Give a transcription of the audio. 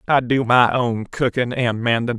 I do my own cooking and mending.